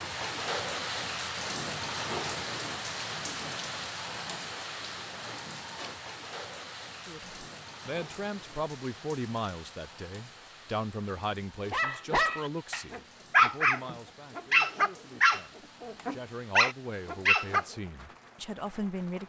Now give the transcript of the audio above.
They had tramped probably 40 miles that day, down from their hiding places just for a look-see. And 40 miles back, they were cheerfully fed, chattering all the way over what they had seen. Had often been